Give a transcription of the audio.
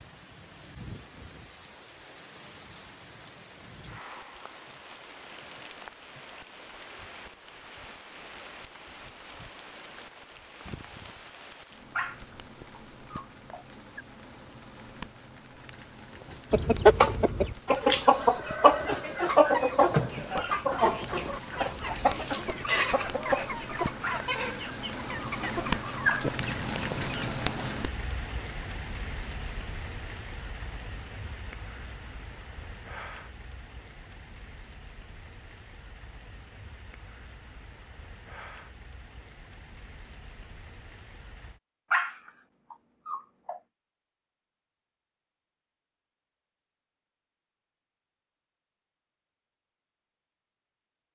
(no speech)